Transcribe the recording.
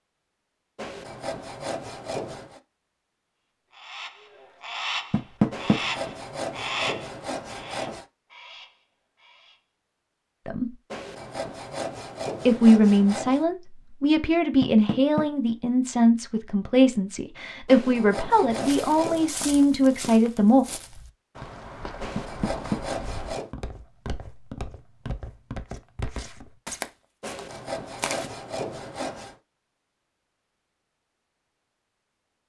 If we remain silent, we appear to be inhaling the incense with complacency. If we repel it, we only seem to excite it the more.